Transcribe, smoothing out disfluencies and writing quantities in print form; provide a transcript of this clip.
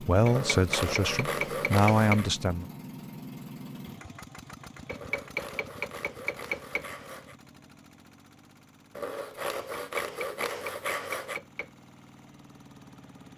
Well, said Sir Tristram, now I understand.